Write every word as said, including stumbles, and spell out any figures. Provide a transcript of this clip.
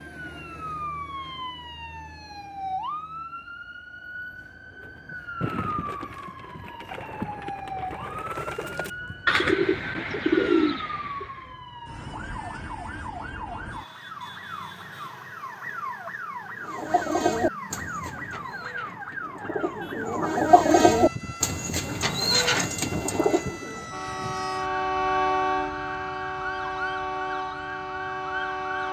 (no speech)